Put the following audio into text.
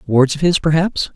Words of his, perhaps?